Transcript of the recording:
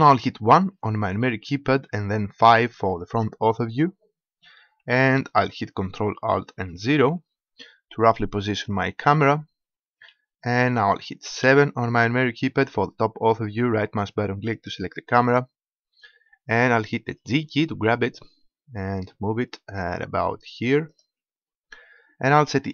I'll hit 1 on my numeric keypad and then 5 for the front author view, and I'll hit Ctrl Alt and 0 to roughly position my camera, and now I'll hit 7 on my numeric keypad for the top author view, right mouse button click to select the camera, and I'll hit the G key to grab it and move it at about here, and I'll set the